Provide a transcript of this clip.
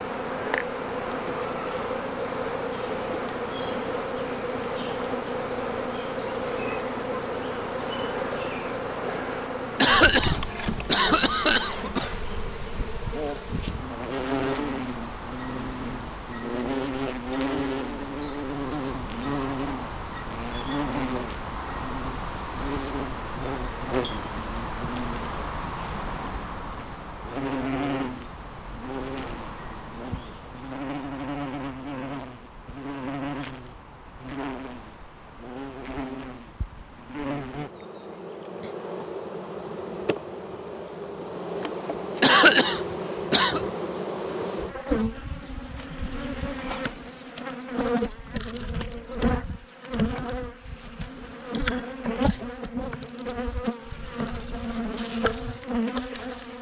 (no speech)